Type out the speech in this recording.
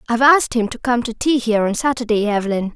I've asked him to come to tea here on Saturday, Evelyn.